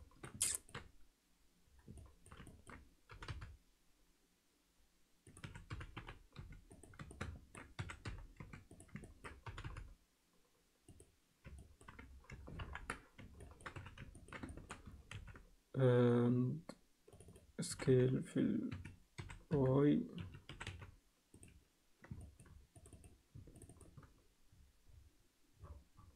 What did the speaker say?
and scale في ال Y